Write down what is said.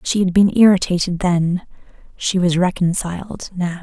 She had been irritated then. She was reconciled now.